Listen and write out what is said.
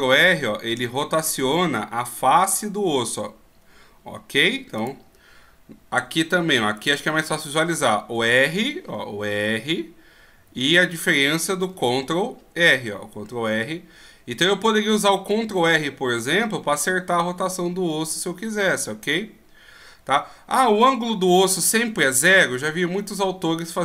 O R, ó, ele rotaciona a face do osso, ó. Ok? Então, aqui também, ó, aqui acho que é mais fácil visualizar. O R, ó, o R e a diferença do Ctrl R, ó, o Ctrl R. Então eu poderia usar o Ctrl R, por exemplo, para acertar a rotação do osso se eu quisesse, ok? Tá? Ah, o ângulo do osso sempre é 0? Eu já vi muitos autores fazendo